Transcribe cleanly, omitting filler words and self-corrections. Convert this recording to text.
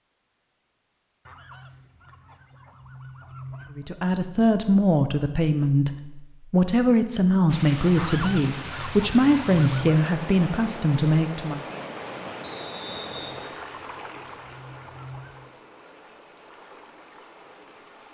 To add a third more to the payment, whatever its amount may prove to be, which my friends here have been accustomed to make to my